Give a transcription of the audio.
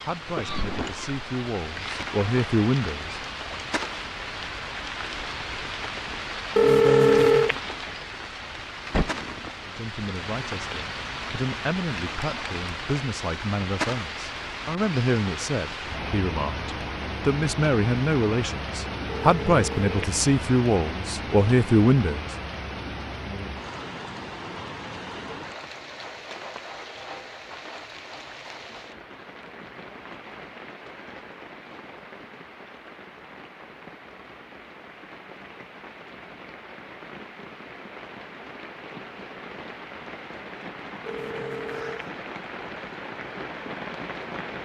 Had Christ been able to see through walls or hear through windows? The gentleman of Wrychester had an eminently practical and businesslike manner of affairs. I remember hearing it said, he remarked, that Miss Mary had no relations. Had Bryce been able to see through walls or hear through windows?